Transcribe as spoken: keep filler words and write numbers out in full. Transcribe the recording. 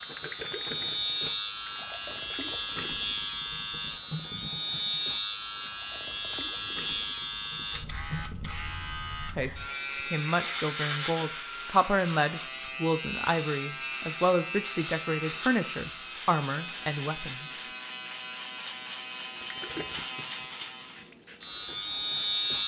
Came much silver and gold, copper and lead, wools and ivory, as well as richly decorated furniture, armor, and weapons.